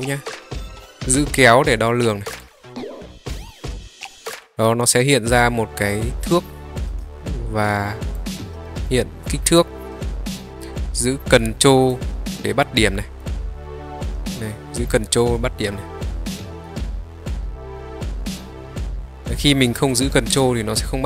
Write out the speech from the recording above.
nhá. Giữ kéo để đo lường này. Đó, nó sẽ hiện ra một cái thước và hiện kích thước. Giữ Ctrl để bắt điểm này. Giữ Ctrl bắt điểm này. Khi mình không giữ Ctrl thì nó sẽ không